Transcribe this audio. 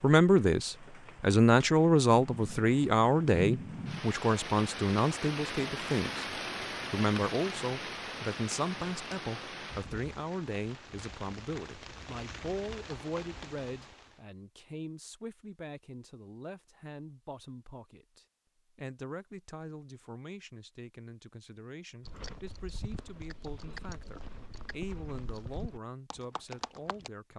Remember this, as a natural result of a 3-hour day, which corresponds to an unstable state of things. Remember also that in some past epoch, a 3-hour day is a probability. My ball avoided the red and came swiftly back into the left-hand bottom pocket. And directly tidal deformation is taken into consideration, it is perceived to be a potent factor, able in the long run to upset all their calculations.